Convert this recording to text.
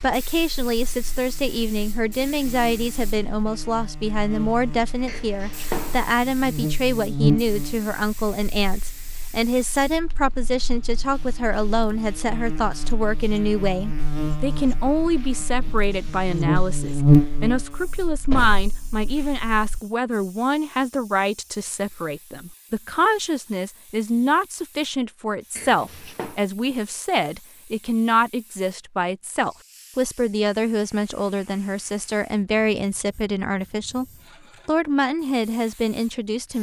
But occasionally, since Thursday evening, her dim anxieties had been almost lost behind the more definite fear that Adam might betray what he knew to her uncle and aunt, and his sudden proposition to talk with her alone had set her thoughts to work in a new way. They can only be separated by analysis, and a scrupulous mind might even ask whether one has the right to separate them. The consciousness is not sufficient for itself. As we have said, it cannot exist by itself, whispered the other, who is much older than her sister and very insipid and artificial. Lord Muttonhead has been introduced to me.